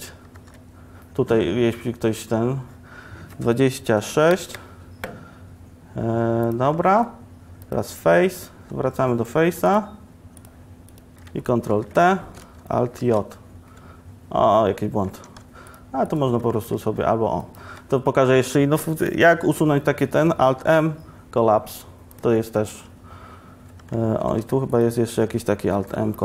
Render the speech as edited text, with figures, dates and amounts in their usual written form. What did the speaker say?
Tutaj, jeśli ktoś 26. Dobra. Teraz face. Wracamy do face'a. I Ctrl T, Alt J. O, jakiś błąd. A to można po prostu sobie albo o. To pokażę jeszcze inną funkcję. Jak usunąć taki Alt M, Collapse. To jest też. O, i tu chyba jest jeszcze jakiś taki Alt M.